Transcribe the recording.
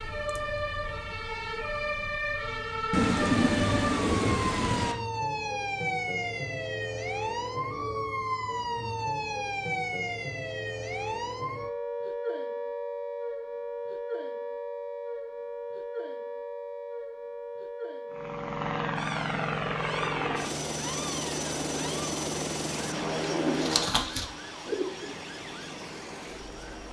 (no speech)